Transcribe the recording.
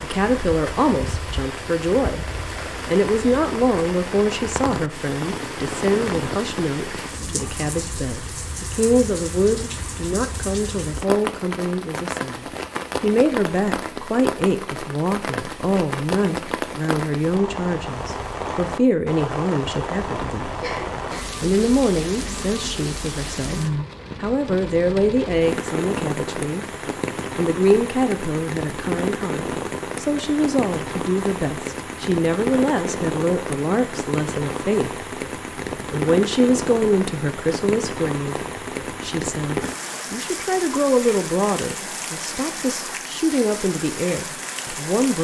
The caterpillar almost jumped for joy, and it was not long before she saw her friend descend with hushed note to the cabbage bed. The kings of the wood do not come till the whole company is assembled. He made her back quite ache with walking all night round her young charges, for fear any harm should happen to them. And in the morning, says she to herself, however, there lay the eggs on the cabbage leaf, and the green caterpillar had a kind heart, so she resolved to do her best. She nevertheless had learnt the lark's lesson of faith, and when she was going into her chrysalis grave, she said, "You should try to grow a little broader, and stop this shooting up into the air. One